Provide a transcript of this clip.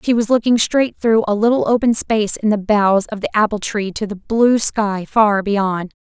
He was looking straight through a little open space in the boughs of the apple tree to the blue sky far beyond.